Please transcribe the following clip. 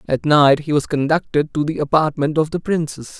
At night he was conducted to the apartment of the princess.